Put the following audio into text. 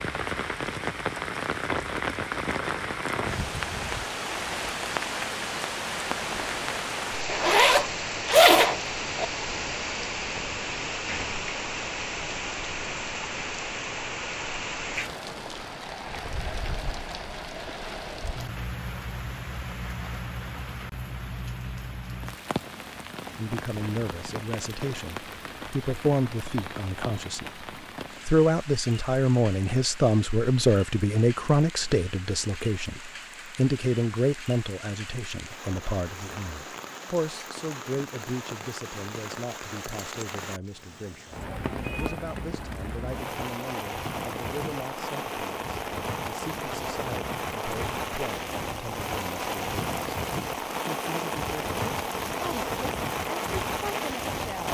Becoming nervous at recitation, he performed the feat unconsciously. Throughout this entire morning, his thumbs were observed to be in a chronic state of dislocation, indicating great mental agitation on the part of the owner. Of course, so great a breach of discipline was not to be passed over by Mr. Grimshaw. It was about this time that I became a member of the River Knot Sympathy, the secret society composed of 12 contemporary Mr. Grimshaw.